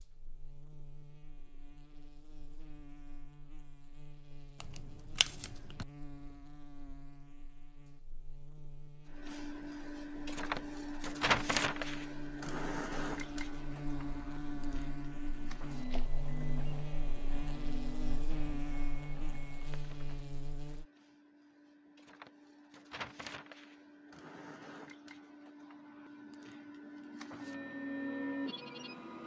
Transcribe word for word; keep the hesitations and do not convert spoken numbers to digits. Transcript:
(no speech)